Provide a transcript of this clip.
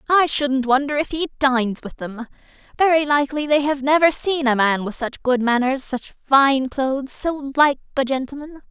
I shouldn't wonder if he dines with them. Very likely they have never seen a man with such good manners, such fine clothes, so like a gentleman.